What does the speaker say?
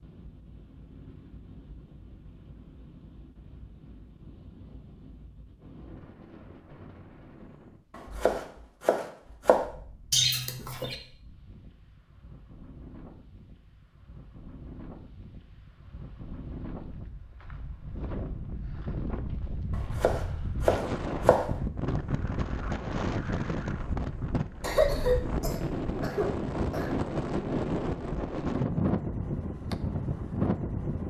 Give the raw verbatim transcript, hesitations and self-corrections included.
(no speech)